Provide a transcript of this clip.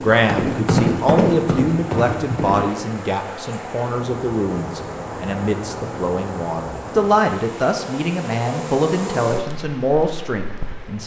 Graham could see only a few neglected bodies in gaps and corners of the ruins and amidst the flowing water. Delighted at thus meeting a man full of intelligence and moral strength, and